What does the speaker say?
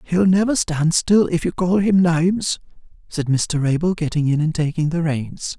"He'll never stand still if you call him names," said Mr. Rabel, getting in and taking the reins.